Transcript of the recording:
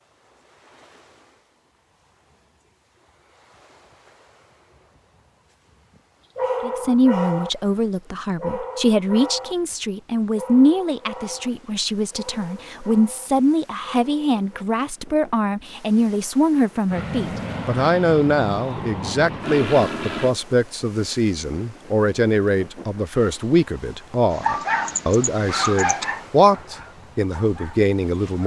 Big sunny room which overlooked the harbor. She had reached King Street and was nearly at the street where she was to turn when suddenly a heavy hand grasped her arm and nearly swung her from her feet. But I know now exactly what the prospects of the season, or at any rate of the first week of it, are. I said, "What?" in the hope of gaining a little more